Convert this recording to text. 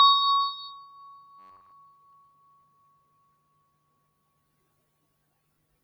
(no speech)